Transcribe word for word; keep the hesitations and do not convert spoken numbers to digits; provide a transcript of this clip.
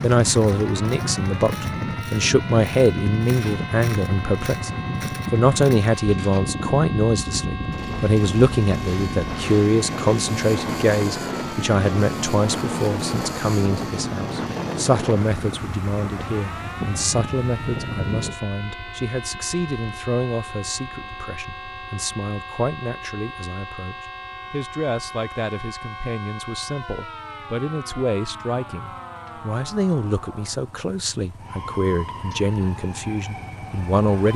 Then I saw that it was Nix in the boat, and shook my head in mingled anger and perplexity. For not only had he advanced quite noiselessly, but he was looking at me with that curious, concentrated gaze which I had met twice before since coming into this house. Subtler methods were demanded here, and subtler methods I must find. She had succeeded in throwing off her secret depression, and smiled quite naturally as I approached. His dress, like that of his companions, was simple, but in its way striking. "Why do they all look at me so closely?" I queried in genuine confusion, in one already